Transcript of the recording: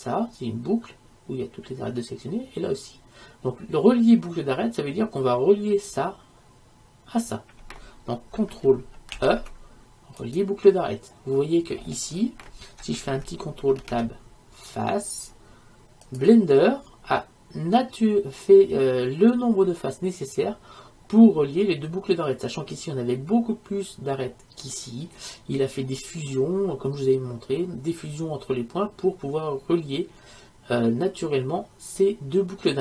Ça, c'est une boucle où il y a toutes les arêtes de sélectionner, et là aussi. Donc le relier boucle d'arête, ça veut dire qu'on va relier ça à ça. Donc CTRL E, relier boucle d'arête. Vous voyez que ici, si je fais un petit CTRL Tab face, Blender a fait le nombre de faces nécessaires pour relier les deux boucles d'arête, sachant qu'ici on avait beaucoup plus d'arêtes qu'ici. Il a fait des fusions, comme je vous avais montré, des fusions entre les points pour pouvoir relier naturellement ces deux boucles d'arête.